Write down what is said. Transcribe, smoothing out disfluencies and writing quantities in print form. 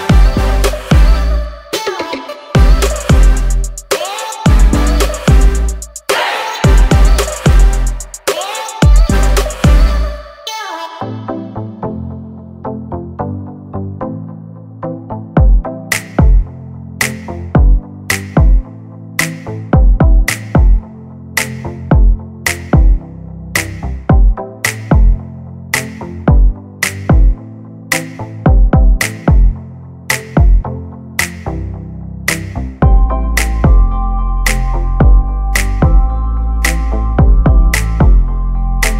(no speech)